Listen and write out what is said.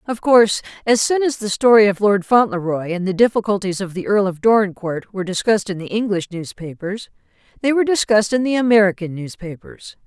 Of course, as soon as the story of Lord Fauntleroy and the difficulties of the Earl of Dorincourt were discussed in the English newspapers, they were discussed in the American newspapers.